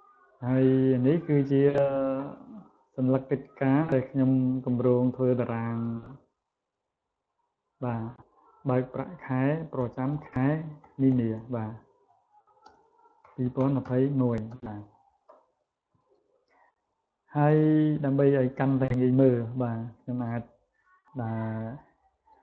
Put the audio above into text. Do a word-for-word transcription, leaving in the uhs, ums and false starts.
hay ní cứ chia sân lắc kịch cá để nhâm cầm ruộng thôi là ràng và bài bạc khái pro chấm khái mi nìa và đi bốn là thấy nồi là hay đam mê ấy căn thành gì mơ và nhưng mà là